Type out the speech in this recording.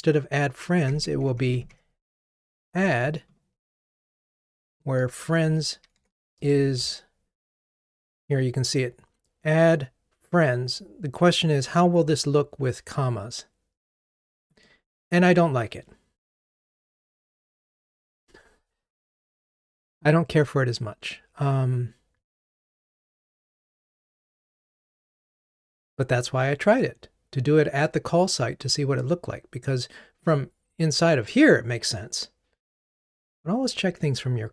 instead of add friends, it will be add where friends is, here you can see it, add friends. The question is, how will this look with commas? And I don't like it. I don't care for it as much. But that's why I tried it, to do it at the call site to see what it looked like, because from inside of here it makes sense. But always check things from your